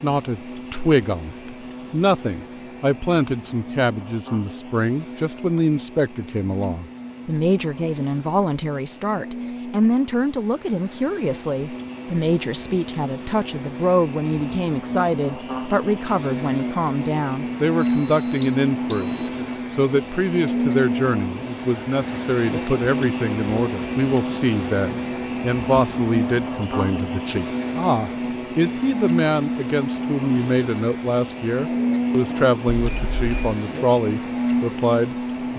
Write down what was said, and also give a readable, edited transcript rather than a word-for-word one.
Not a twig on it. Nothing. I planted some cabbages in the spring, just when the inspector came along. The Major gave an involuntary start, and then turned to look at him curiously. The Major's speech had a touch of the brogue when he became excited, but recovered when he calmed down. They were conducting an inquiry, so that previous to their journey, it was necessary to put everything in order. We will see then. And Vasily did complain to the chief. Ah, is he the man against whom you made a note last year, who was traveling with the chief on the trolley? Replied